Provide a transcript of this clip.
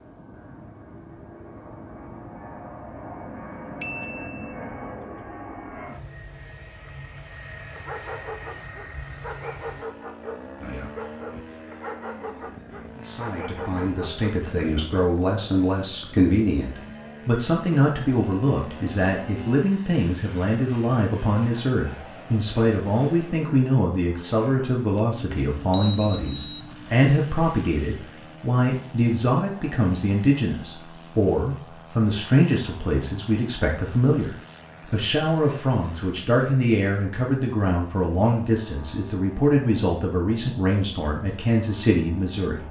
Inside to find the state of things grow less and less convenient. But something not to be overlooked is that if living things have landed alive upon this earth, in spite of all we think we know of the accelerative velocity of falling bodies, and have propagated, why, the exotic becomes the indigenous, or, from the strangest of places, we'd expect the familiar. A shower of frogs which darkened the air and covered the ground for a long distance is the reported result of a recent rainstorm at Kansas City, Missouri.